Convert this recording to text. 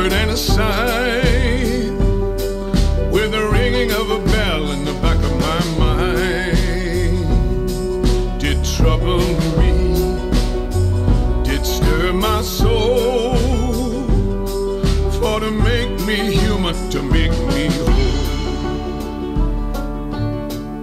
And a sign with the ringing of a bell in the back of my mind did trouble me, did stir my soul for to make me human, to make me whole.